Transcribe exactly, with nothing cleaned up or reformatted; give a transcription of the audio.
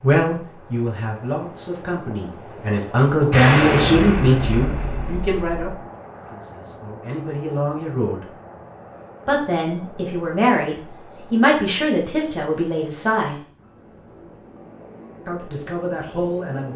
Well, you will have lots of company, and if Uncle Daniel shouldn't meet you, you can ride up, Princess, or anybody along your road. But then, if you were married, you might be sure that Tifta would be laid aside. I'll discover that hole and I'm